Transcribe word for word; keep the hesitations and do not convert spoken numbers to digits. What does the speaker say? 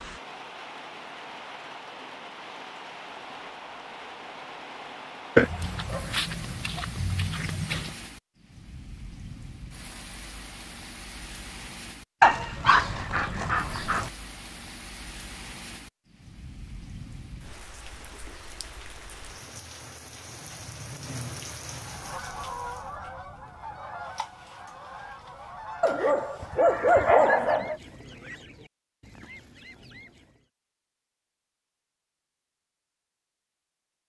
(no speech)